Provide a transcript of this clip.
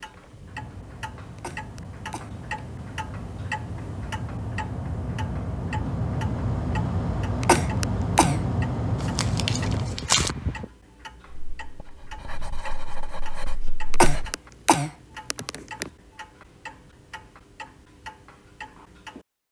(no speech)